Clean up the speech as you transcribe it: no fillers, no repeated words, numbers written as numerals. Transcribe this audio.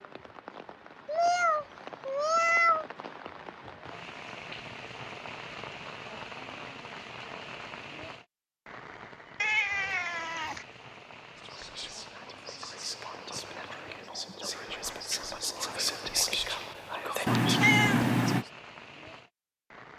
(no speech)